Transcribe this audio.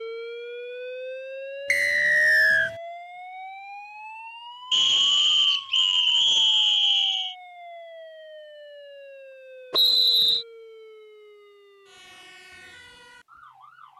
(no speech)